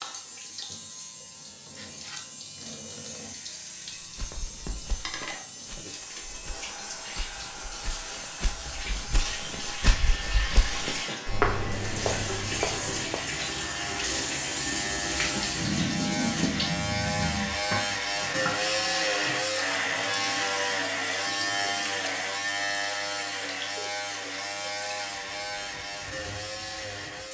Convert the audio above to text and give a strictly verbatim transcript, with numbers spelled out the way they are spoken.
(no speech)